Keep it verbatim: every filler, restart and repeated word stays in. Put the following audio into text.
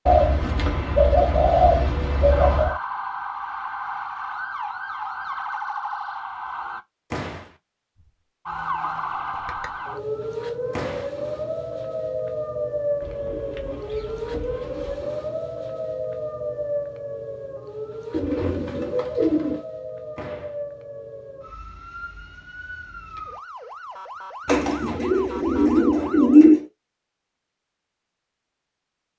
(no speech)